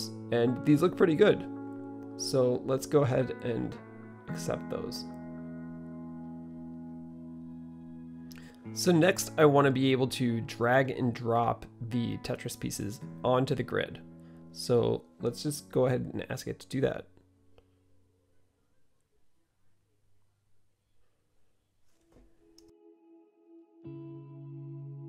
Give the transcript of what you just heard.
and these look pretty good. So let's go ahead and accept those. So next I want to be able to drag and drop the Tetris pieces onto the grid. So let's just go ahead and ask it to do that.